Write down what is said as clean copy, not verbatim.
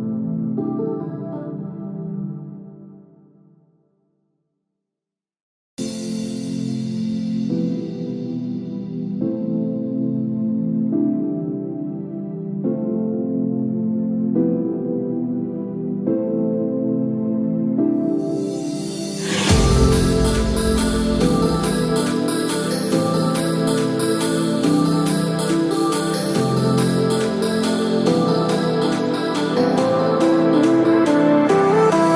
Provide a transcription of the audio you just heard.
(no speech)